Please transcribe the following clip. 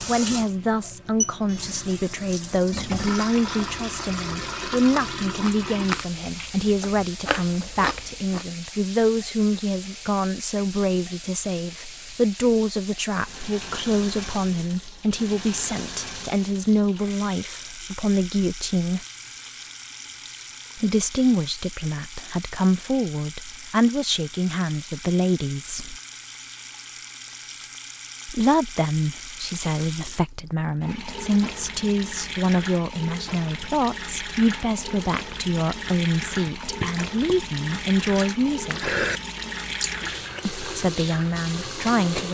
When he has thus unconsciously betrayed those who blindly trust in him, when nothing can be gained from him, and he is ready to come back to England with those whom he has gone so bravely to save, the doors of the trap will close upon him, and he will be sent to end his noble life upon the guillotine." The distinguished diplomat had come forward and was shaking hands with the ladies. "That, then," she said with affected merriment, "since 'tis one of your imaginary plots, you'd best go back to your own seat and leave me enjoy music," said the young man, trying to